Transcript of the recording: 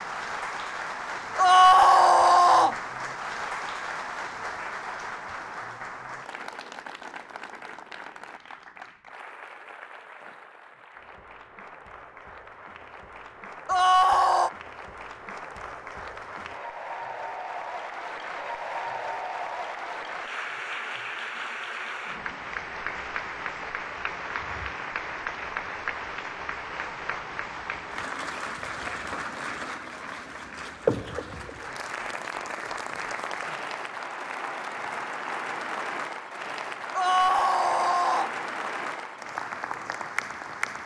(no speech)